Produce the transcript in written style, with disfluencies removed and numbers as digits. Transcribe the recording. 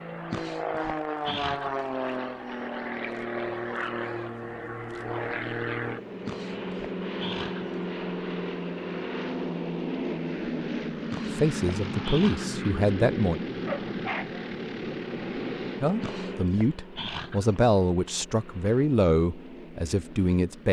Faces of the police who had that morning. The mute was a bell which struck very low, as if doing its best.